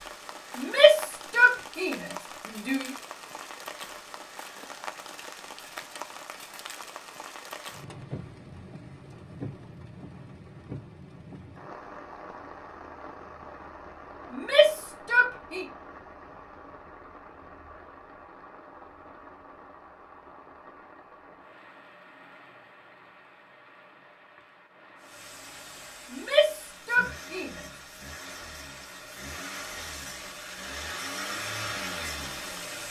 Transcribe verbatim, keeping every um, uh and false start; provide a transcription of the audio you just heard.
Mister Penis, do you? Mister P. Mister Penis.